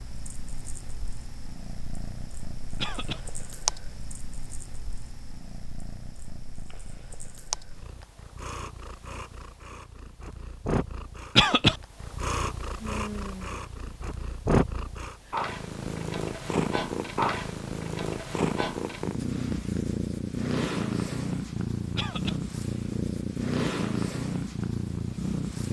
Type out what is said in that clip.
(no speech)